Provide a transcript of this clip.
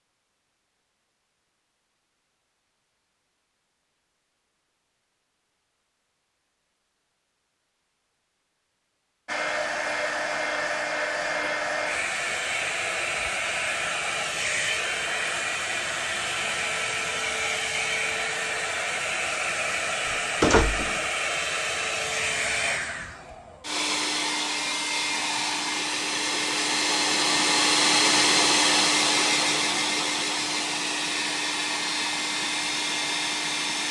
(no speech)